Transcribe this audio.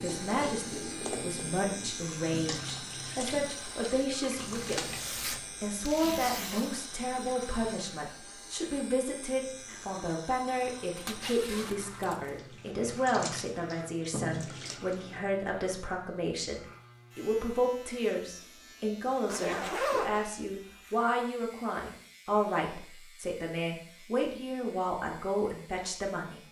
His Majesty was much enraged at such audacious wickedness, and swore that most terrible punishment should be visited on the offender if he could be discovered. "It is well," said the Vizier's son when he heard of this proclamation. "It will provoke tears, and Gulizar will ask you why you are crying." "All right," said the man. "Wait here while I go and fetch the money."